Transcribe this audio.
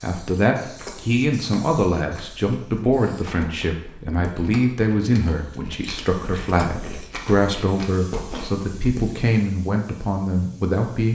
After that, he and some other lads jumped aboard the French ship, and I believe they was in her when she struck her flag, grassed over so that people came and went upon them without being